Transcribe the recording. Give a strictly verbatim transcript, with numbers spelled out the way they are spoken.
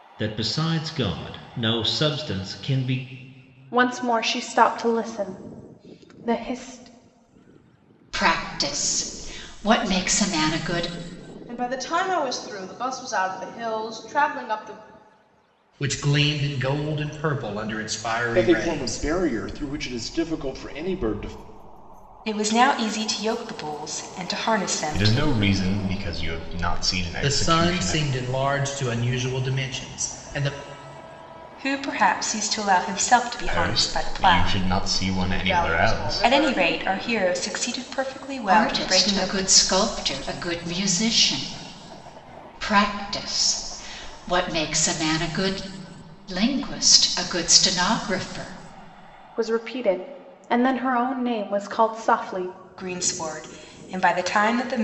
that besides God no substance can be. Once more she stopped to listen. The hissed. Practice. What makes a man a good? And by the time I was through, the bus was out of the hills, traveling up the... which gleamed in gold and purple under its fiery rays. That they form a barrier through which it is difficult for any bird to... It was now easy to yoke the bulls and to harness them. There's no reason, because you have not seen an execution. The sun seemed enlarged to unusual dimensions, and the... Who perhaps ceased to allow himself to be harnessed by the plow. You should not see one anywhere else. At any rate, our hero succeeded perfectly well in breaking a good sculptor, a good musician. Practice. What makes a man a good linguist, a good stenographer? Was repeated. And then her own name was called softly, Greensward, and by the time that the